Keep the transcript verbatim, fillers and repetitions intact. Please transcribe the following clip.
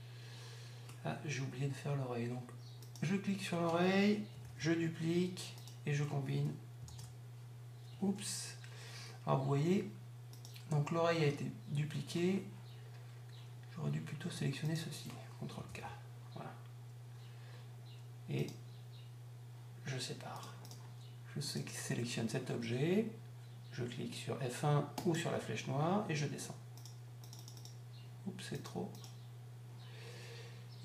Ah, j'ai oublié de faire l'oreille. Donc, je clique sur l'oreille, je duplique et je combine. Oups. Alors, vous voyez, donc l'oreille a été dupliquée. J'aurais dû plutôt sélectionner ceci. contrôle K. Voilà. Et je sépare. Je sélectionne cet objet. Je clique sur F un ou sur la flèche noire et je descends. Oups, c'est trop.